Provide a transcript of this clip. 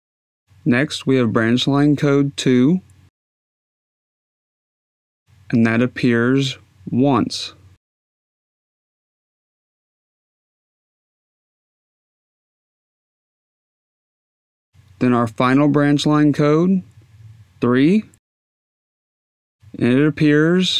Next, we have branch line code 2, and that appears once. Then our final branch line code, 3, and it appears